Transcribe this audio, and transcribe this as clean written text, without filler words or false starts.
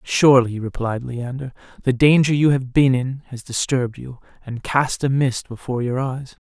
"Surely," replied Leander, "the danger you have been in has disturbed you, and cast a mist before your eyes."